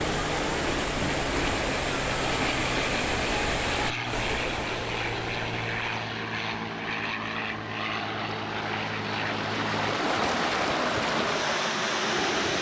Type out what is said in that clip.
(no speech)